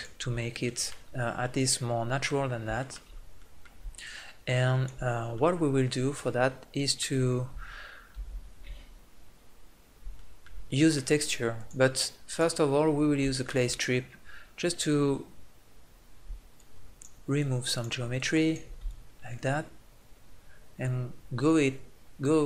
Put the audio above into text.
to make it at least more natural than that. And what we will do for that is to use a texture, but first of all we will use a clay strip just to remove some geometry like that and go